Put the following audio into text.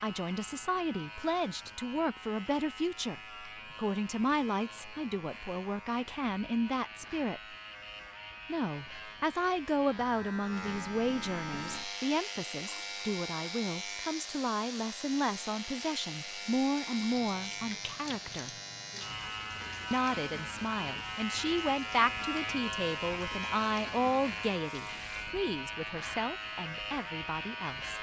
I joined a society, pledged to work for a better future. According to my lights, I do what poor work I can in that spirit. No, as I go about among these wage earners, the emphasis, do what I will, comes to lie less and less on possession, more and more on character. Nodded and smiled, and she went back to the tea table with an eye all gaiety, pleased with herself and everybody else.